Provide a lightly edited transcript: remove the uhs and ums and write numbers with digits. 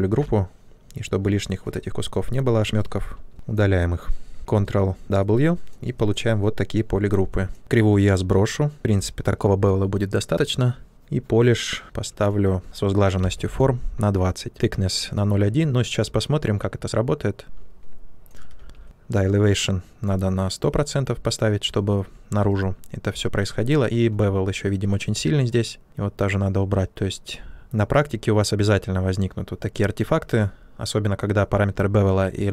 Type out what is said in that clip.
группу. И чтобы лишних вот этих кусков не было, ошметков, удаляем их. Ctrl-W и получаем вот такие полигруппы. Кривую я сброшу. В принципе, такого бевела будет достаточно. И полиш поставлю с возглаженностью форм на 20. Thickness на 0.1. Но сейчас посмотрим, как это сработает. Да, elevation надо на 100% поставить, чтобы наружу это все происходило. И bevel еще, видим, очень сильный здесь. И вот тоже надо убрать. То есть на практике у вас обязательно возникнут вот такие артефакты. Особенно когда параметр bevel и